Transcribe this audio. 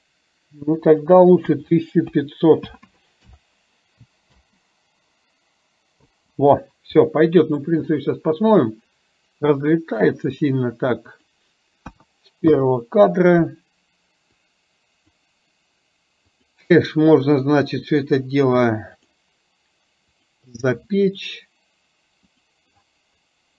Ну тогда лучше 1500. Вот, все, пойдет. Ну, в принципе, сейчас посмотрим. Разлетается сильно так с первого кадра. Кэш можно, значит, все это дело запечь.